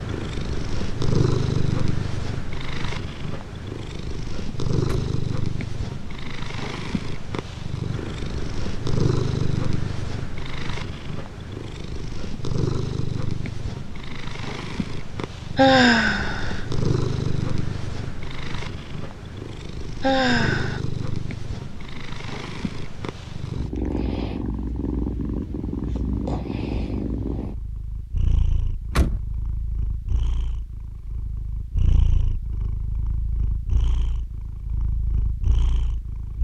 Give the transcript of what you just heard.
(no speech)